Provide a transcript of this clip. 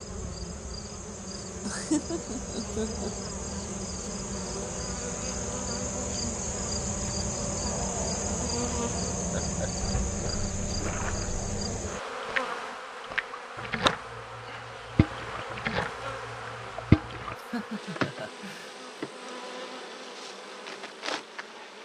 (no speech)